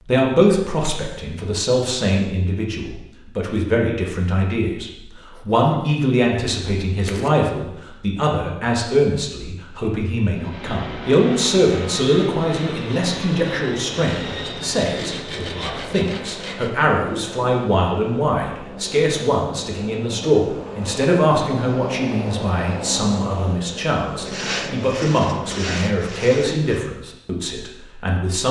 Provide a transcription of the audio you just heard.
They are both prospecting for the self-same individual, but with very different ideas. One eagerly anticipating his arrival, the other as earnestly hoping he may not come. The old servant, soliloquizing in less conjectural strain, says, or rather thinks, her arrows fly wild and wide, scarce one sticking in the straw. Instead of asking her what she means by some other mischance, he but remarks with an air of careless indifference, boots it, and with some